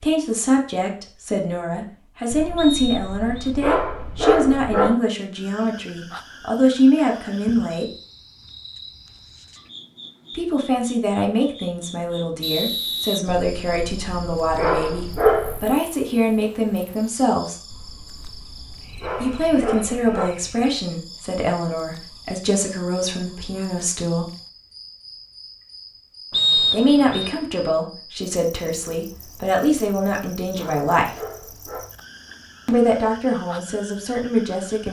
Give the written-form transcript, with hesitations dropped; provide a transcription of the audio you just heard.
"Change the subject," said Nora. "Has anyone seen Eleanor today? She was not in English or geometry, although she may have come in late." "People fancy that I make things, my little dear," says Mother Carey to Tom the water baby, "but I sit here and make them make themselves." "You play with considerable expression," said Eleanor, as Jessica rose from the piano stool. "They may not be comfortable," she said tersely, "but at least they will not endanger my life." The way that Dr. Holmes says of certain majestic and